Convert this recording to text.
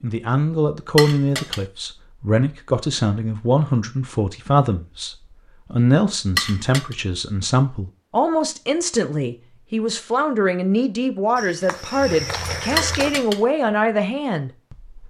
In the angle at the corner near the cliffs, Rennick got a sounding of 140 fathoms, and Nelson some temperatures and sample. Almost instantly, he was floundering in knee-deep waters that parted, cascading away on either hand.